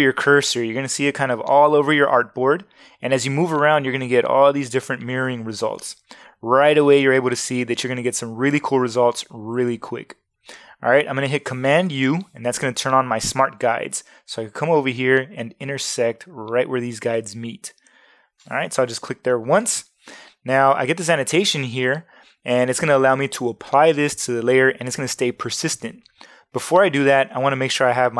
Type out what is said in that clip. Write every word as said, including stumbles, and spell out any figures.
your cursor, you're going to see it kind of all over your artboard. And as you move around, you're going to get all these different mirroring results. Right away, you're able to see that you're going to get some really cool results really quick. All right, I'm going to hit Command U, and that's going to turn on my smart guides. So I can come over here and intersect right where these guides meet. All right, so I'll just click there once. Now I get this annotation here, and it's going to allow me to apply this to the layer, and it's going to stay persistent. Before I do that, I want to make sure I have